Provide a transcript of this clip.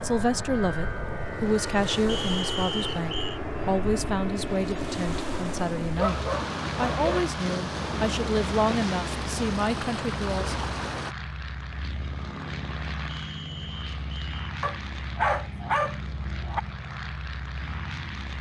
Sylvester Lovett, who was cashier in his father's bank, always found his way to the tent on Saturday night. I always knew I should live long enough to see my country girls